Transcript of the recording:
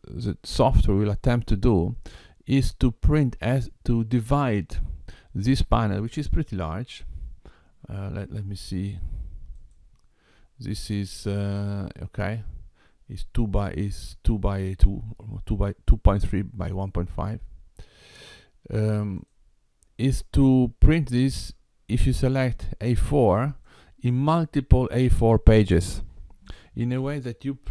the software will attempt to do is to divide this panel, which is pretty large. Let me see. This is okay. It's 2 by 2 by 2, or 2.3 by 1.5. Is to print this if you select A4 in multiple A4 pages, in a way that you